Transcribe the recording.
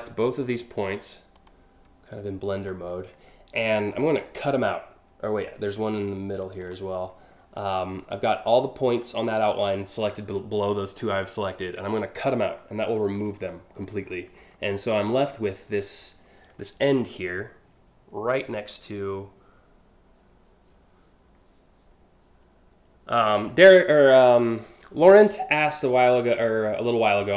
both of these points kind of in blender mode, and I'm going to cut them out. Or wait, there's one in the middle here as well. I've got all the points on that outline selected below those two I've selected, and I'm going to cut them out, and that will remove them completely. And so I'm left with this end here right next to Laurent asked a little while ago